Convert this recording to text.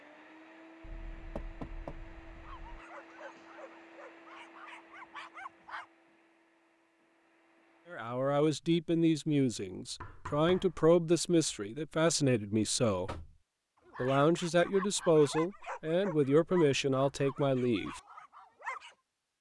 Hour I was deep in these musings, trying to probe this mystery that fascinated me so. The lounge is at your disposal, and with your permission I'll take my leave.